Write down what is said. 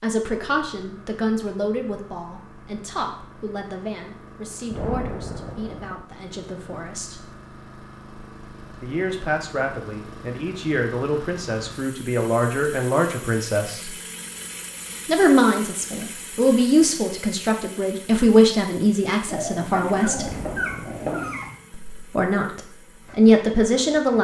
As a precaution, the guns were loaded with ball, and Top, who led the van, received orders to beat about the edge of the forest. The years passed rapidly, and each year the little princess grew to be a larger and larger princess. Never mind, said Spinner. It will be useful to construct a bridge if we wish to have an easy access to the far west. Or not. And yet the position of the